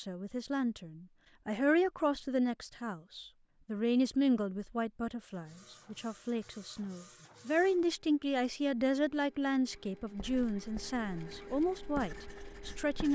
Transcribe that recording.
with his lantern. I hurry across to the next house. The rain is mingled with white butterflies, which are flakes of snow. Very indistinctly I see a desert-like landscape of dunes and sands, almost white, stretching